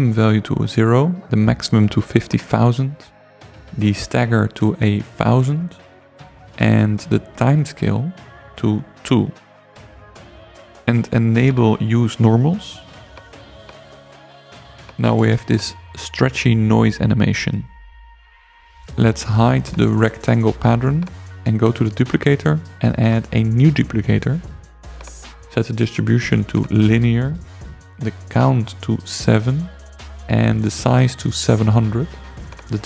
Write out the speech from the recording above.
value to 0, the maximum to 50,000, the stagger to 1,000, and the time scale to 2. And enable use normals. Now we have this stretchy noise animation. Let's hide the rectangle pattern and go to the duplicator and add a new duplicator. Set the distribution to linear, the count to 7 and the size to 700.